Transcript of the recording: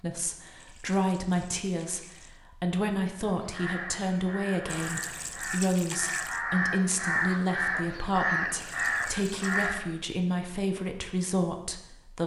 dried my tears, and when I thought he had turned away again, rose and instantly left the apartment, taking refuge in my favourite resort,